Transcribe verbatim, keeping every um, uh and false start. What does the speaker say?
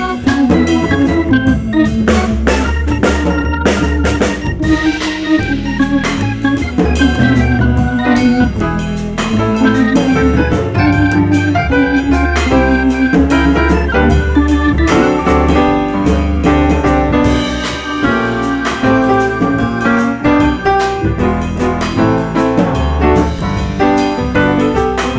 (no speech)